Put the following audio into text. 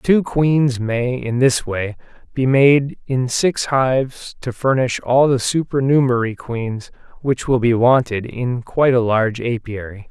2 queens may, in this way, be made in 6 hives to furnish all the supernumerary queens which will be wanted in quite a large apiary.